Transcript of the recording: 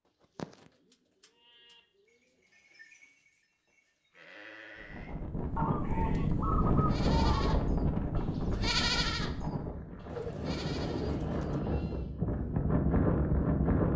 (no speech)